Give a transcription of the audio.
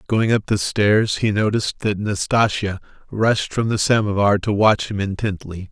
Going up the stairs, he noticed that Nastasya rushed from the samovar to watch him intently.